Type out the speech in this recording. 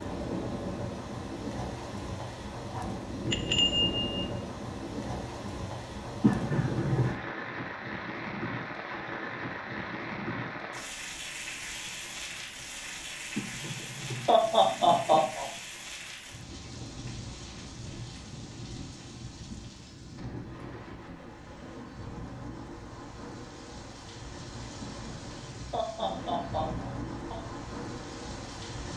(no speech)